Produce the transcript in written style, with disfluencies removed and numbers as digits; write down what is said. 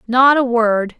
Not a word.